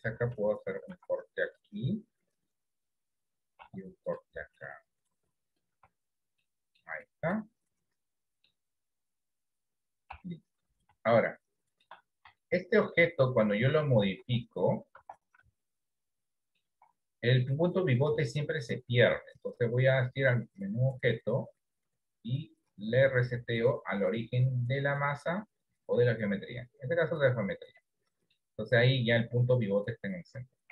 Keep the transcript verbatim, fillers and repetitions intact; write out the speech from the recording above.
Daqui a pouco eu fazer um corte aqui e um corte acá. Ahí está. Listo. Ahora, este objeto, cuando yo lo modifico, el punto pivote siempre se pierde. Entonces voy a decir al menú objeto y le reseteo al origen de la masa o de la geometría. En este caso de la geometría. Entonces ahí ya el punto pivote está en el centro.